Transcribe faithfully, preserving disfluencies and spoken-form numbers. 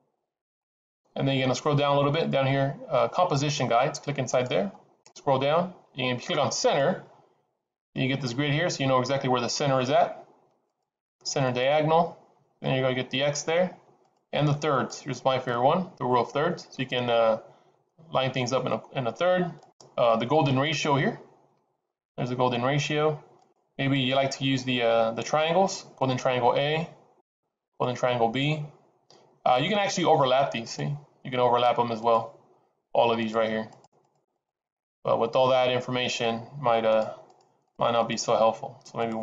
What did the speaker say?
And then you're going to scroll down a little bit down here, uh, composition guides, click inside there, scroll down, you can click on center, you get this grid here so you know exactly where the center is at, center diagonal, then you're going to get the X there, and the thirds. Here's my favorite one, the rule of thirds, so you can uh, line things up in a, in a third. Uh, the golden ratio here, there's the golden ratio. Maybe you like to use the, uh, the triangles, golden triangle A, golden triangle B. Uh, you can actually overlap these, see? You can overlap them as well, all of these right here. But with all that information, might, uh, might not be so helpful. So maybe